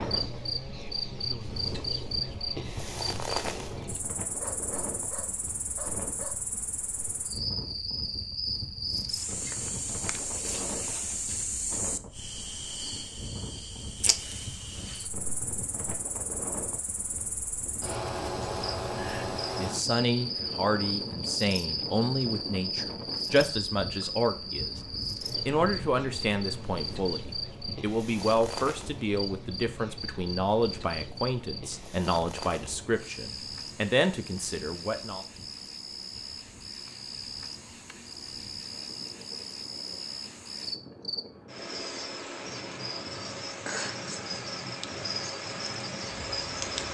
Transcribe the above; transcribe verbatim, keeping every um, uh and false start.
Sunny, hearty, and sane only with nature, just as much as art is. In order to understand this point fully, it will be well first to deal with the difference between knowledge by acquaintance and knowledge by description, and then to consider what knowledge...